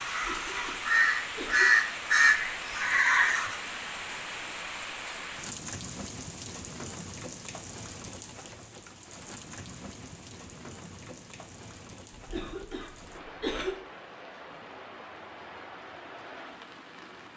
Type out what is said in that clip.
(no speech)